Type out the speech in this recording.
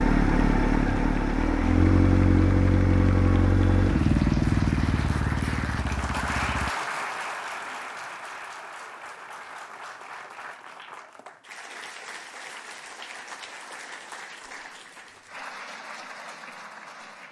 (no speech)